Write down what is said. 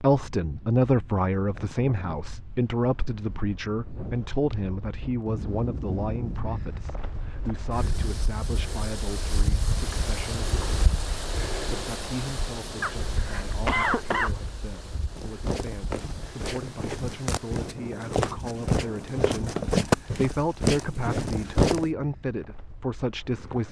Elston, another friar of the same house, interrupted the preacher and told him that he was one of the lying prophets who sought to establish by adultery succession to Christ, but that he himself would justify all that Peter had said, and with the band, supported by such an authority as to call up their attention, they felt their capacity totally unfitted for such disquisition.